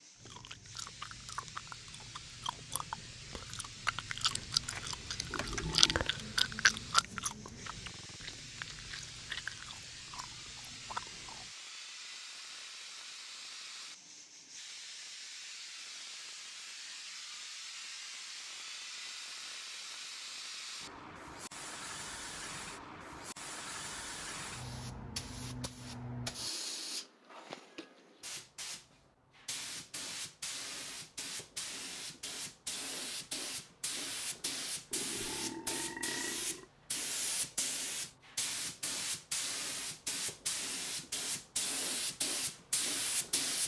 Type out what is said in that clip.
(no speech)